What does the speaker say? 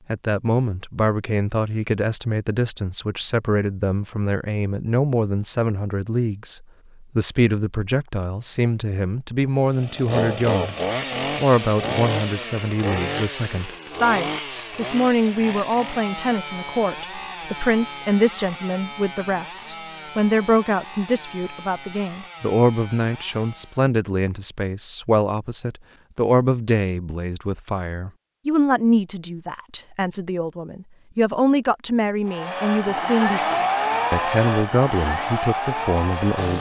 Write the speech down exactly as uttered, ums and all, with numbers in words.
At that moment Barbicane thought he could estimate the distance which separated them from their aim at no more than seven hundred leagues. The speed of the projectile seemed to him to be more than two hundred yards, or about one hundred seventy leagues a second. "Sire, this morning we were all playing tennis in the court, the prince and this gentleman with the rest, when there broke out some dispute about the game." The orb of night shone splendidly into space, while opposite, the orb of day blazed with fire. "You will not need to do that," answered the old woman. "You have only got to marry me, and you will soon be free." A cannibal goblin, who took the form of an old